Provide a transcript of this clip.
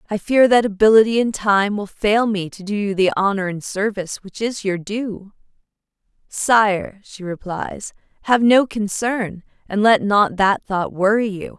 I fear that ability and time will fail me to do you the honor and service which is your due." "Sire," she replies, "have no concern, and let not that thought worry you.